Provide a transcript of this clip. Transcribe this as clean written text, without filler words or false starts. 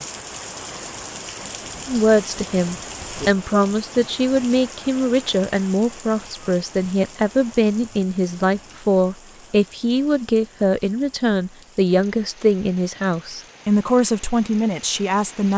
words to him, and promised that she would make him richer and more prosperous than he had ever been in his life before, if he would give her in return the youngest thing in his house. In the course of 20 minutes she asked the